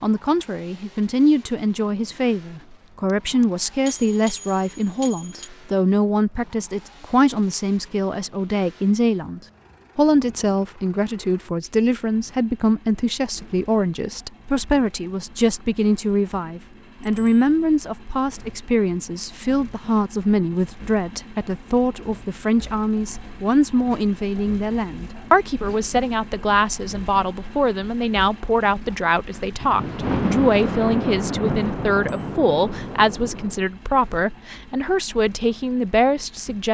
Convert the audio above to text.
On the contrary, he continued to enjoy his favour. Corruption was scarcely less rife in Holland, though no one practised it quite on the same scale as Odijk in Zeeland. Holland itself, in gratitude for its deliverance, had become enthusiastically Orangist. Prosperity was just beginning to revive, and the remembrance of past experiences filled the hearts of many with dread at the thought of the French armies once more invading their land. The barkeeper was setting out the glasses and bottle before them, and they now poured out the draught as they talked, Drouet filling his to within a third of full, as was considered proper, and Herstwood taking the barest suggestion